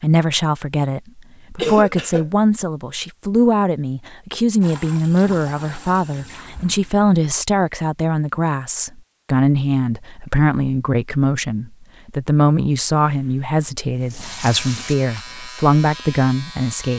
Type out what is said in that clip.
I never shall forget it. Before I could say one syllable, she flew out at me, accusing me of being the murderer of her father, and she fell into hysterics out there on the grass, gun in hand, apparently in great commotion. That the moment you saw him, you hesitated, as from fear, flung back the gun, and escaped.